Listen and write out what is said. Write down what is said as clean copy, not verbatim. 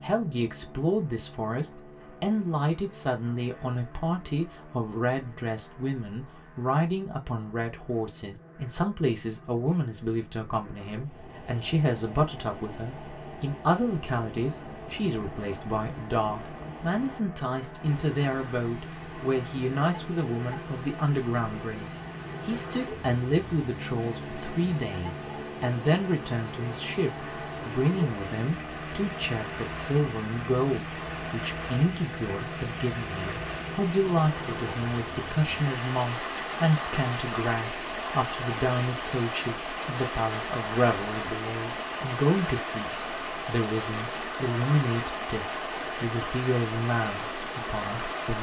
Helgi explored this forest and lighted suddenly on a party of red-dressed women riding upon red horses. In some places, a woman is believed to accompany him, and she has a buttercup with her. In other localities, she is replaced by a dog. Man is enticed into their abode, where he unites with a woman of the underground race. He stood and lived with the trolls for 3 days, and then returned to his ship, bringing with him 2 chests of silver and gold, which Ingibjorg had given him. How delightful to him was the cushion of moss and scanty grass after the downward coaches of the palace of revelry below. On going to sea, there was an illuminated disc with the figure of a man upon it.